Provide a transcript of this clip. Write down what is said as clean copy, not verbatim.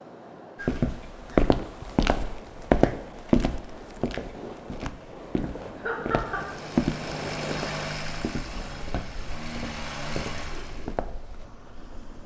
(no speech)